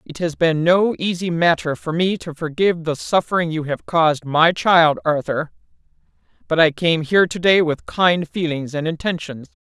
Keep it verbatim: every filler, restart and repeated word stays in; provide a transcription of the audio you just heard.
It has been no easy matter for me to forgive the suffering you have caused my child, Arthur, but I came here today with kind feelings and intentions.